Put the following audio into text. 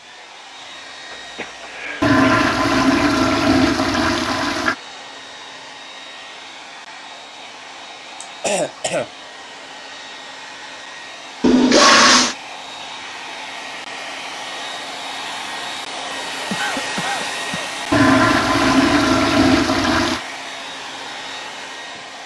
(no speech)